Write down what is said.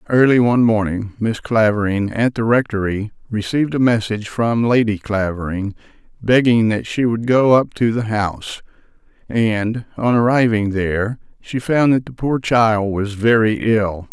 Early one morning, Miss Clavering at the rectory received a message from Lady Clavering begging that she would go up to the house, and, on arriving there, she found that the poor child was very ill.